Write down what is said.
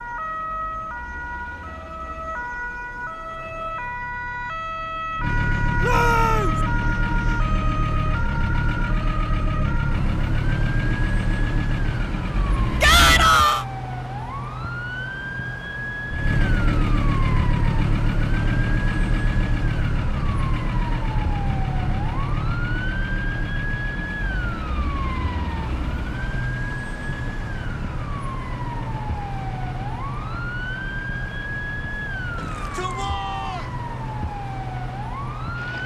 (no speech)